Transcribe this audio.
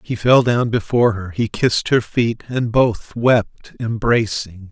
He fell down before her, he kissed her feet, and both wept, embracing.